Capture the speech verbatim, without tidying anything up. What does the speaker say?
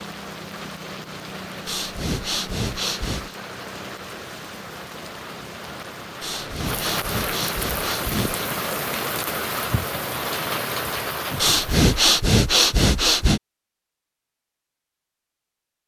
(no speech)